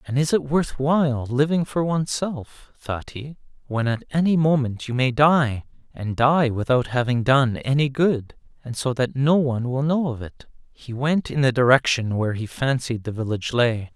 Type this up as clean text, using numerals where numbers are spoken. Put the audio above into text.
"And is it worthwhile living for oneself," thought he, "when at any moment you may die, and die without having done any good, and so that no one will know of it?" He went in the direction where he fancied the village lay,